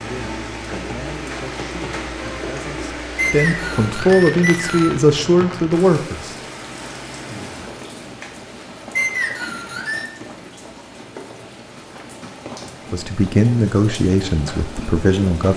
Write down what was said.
Then control of industry is assured to the workers. Was to begin negotiations with the provisional government.